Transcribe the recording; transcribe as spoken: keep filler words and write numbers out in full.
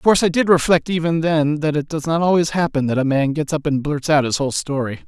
Of course, I did reflect even then that it does not always happen that a man gets up and blurts out his whole story.